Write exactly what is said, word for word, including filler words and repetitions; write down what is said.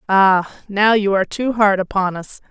Ah, now you are too hard upon us.